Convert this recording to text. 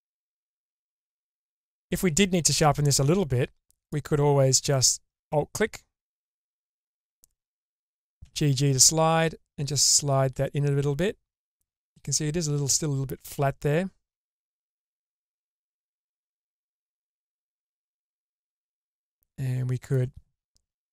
If we did need to sharpen this a little bit, we could always just Alt-click, GG to slide, and just slide that in a little bit. You can see it is still a little bit flat there. And we could